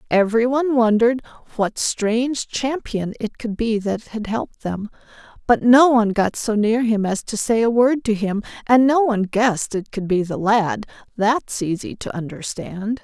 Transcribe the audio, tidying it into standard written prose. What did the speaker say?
Everyone wondered what strange champion it could be that had helped them, but no one got so near him as to say a word to him, and no one guessed it could be the lad. That's easy to understand.